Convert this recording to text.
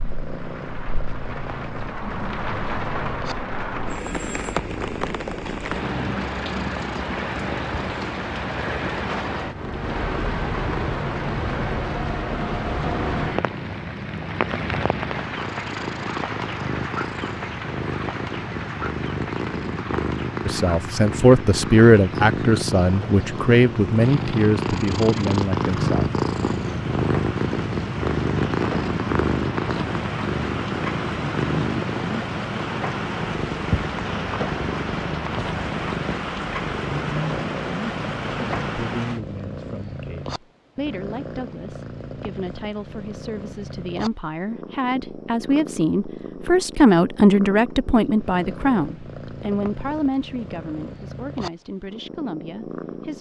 Sent forth the spirit of Actor's son, which craved with many tears to behold men like himself. Later, like Douglas, given a title for his services to the Empire, had, as we have seen, first come out under direct appointment by the Crown. And when parliamentary government was organized in British Columbia, his